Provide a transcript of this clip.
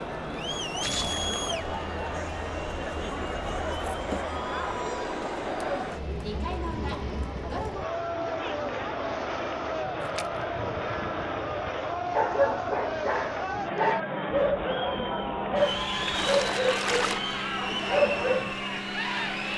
(no speech)